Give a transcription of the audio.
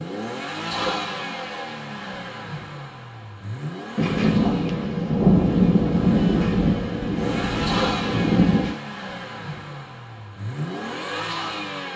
(no speech)